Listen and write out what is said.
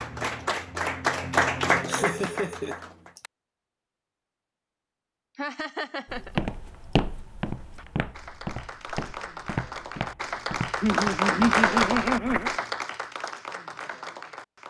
(no speech)